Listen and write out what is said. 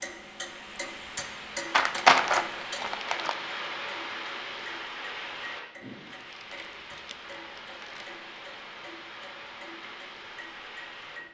(no speech)